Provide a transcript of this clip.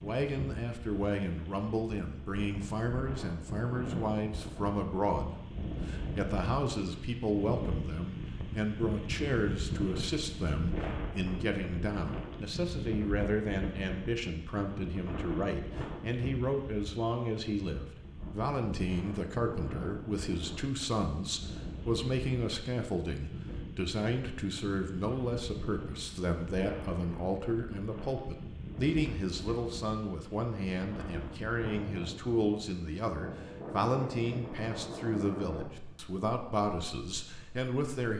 Wagon after wagon rumbled in, bringing farmers and farmers' wives from abroad. At the houses, people welcomed them and brought chairs to assist them in getting down. Necessity rather than ambition prompted him to write, and he wrote as long as he lived. Valentin, the carpenter, with his 2 sons, was making a scaffolding designed to serve no less a purpose than that of an altar and a pulpit. Leading his little son with one hand and carrying his tools in the other, Valentin passed through the village without bodices and with their